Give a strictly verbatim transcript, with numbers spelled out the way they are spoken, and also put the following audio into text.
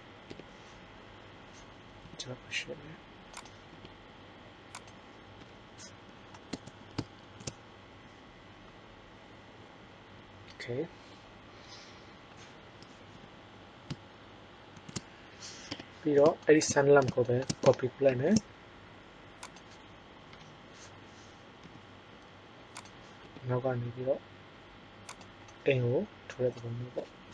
这不是。 Okay. Pero edit sanlam ko be copy plan hai. Now ka ni pero aim ko thora thora ni ko